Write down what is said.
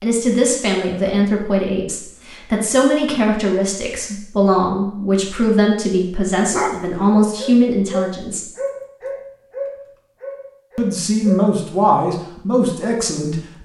And it's to this family of the anthropoid apes that so many characteristics belong, which prove them to be possessed of an almost human intelligence. It would seem most wise, most excellent,